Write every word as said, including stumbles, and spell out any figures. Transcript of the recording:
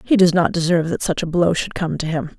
He does not deserve that such a blow should come to him.